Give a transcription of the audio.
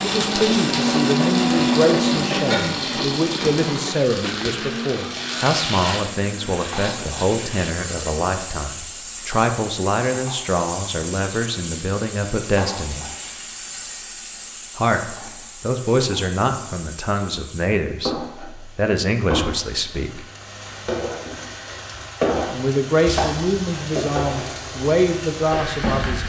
It was pleasing to see the mingled grace and shame with which the little ceremony was performed. How small things will affect the whole tenor of a lifetime. Trifles lighter than straws are levers in the building up of destiny. Hark! Those voices are not from the tongues of natives. That is English which they speak. And with a graceful movement of his arm, waved the glass above his